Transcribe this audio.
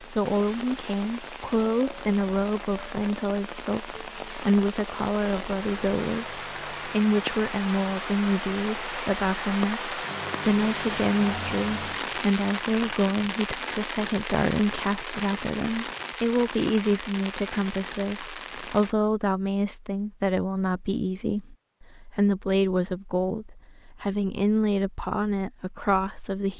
So Olwen came, clothed in a robe of flame-colored silk, and with a collar of ruddy gold, in which were emeralds and rubies, about her neck. The knights again withdrew, and as they were going he took the second dart and cast it after them. It will be easy for me to compass this, although thou mayest think that it will not be easy. And the blade was of gold, having inlaid upon it a cross of the